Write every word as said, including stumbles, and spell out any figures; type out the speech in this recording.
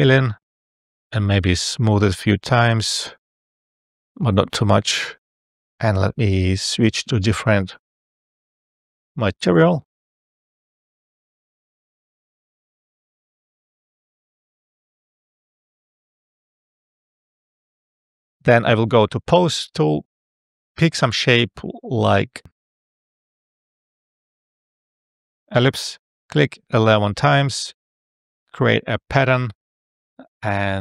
fill in and maybe smooth it a few times, but not too much. And let me switch to different material. Then I will go to Pose tool, pick some shape like ellipse, click eleven times, create a pattern, and